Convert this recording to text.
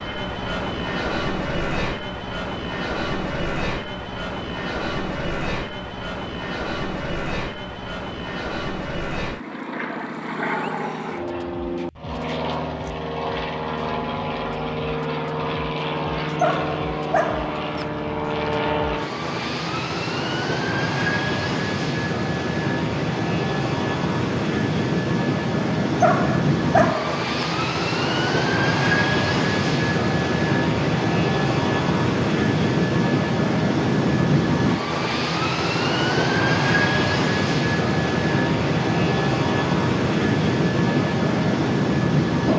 (no speech)